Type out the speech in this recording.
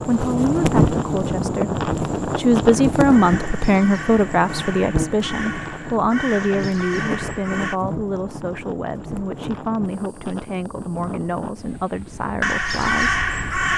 When Pauline went back to Colchester, she was busy for a month preparing her photographs for the exhibition, while Aunt Olivia renewed her spinning of all the little social webs in which she fondly hoped to entangle the Morgan Knowles and other desirable flies.